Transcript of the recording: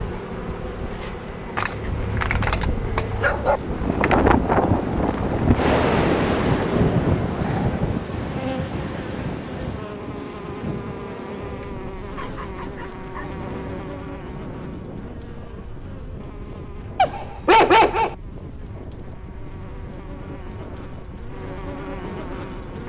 (no speech)